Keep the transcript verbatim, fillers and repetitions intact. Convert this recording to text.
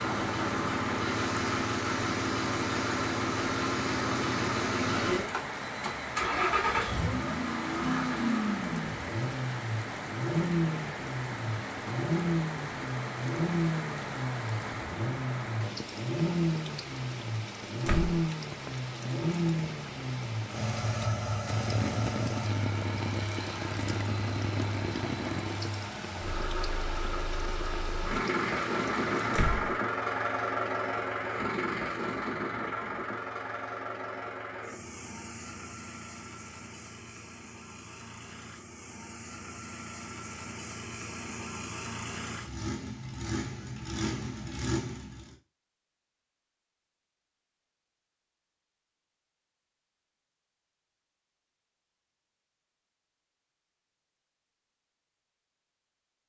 (no speech)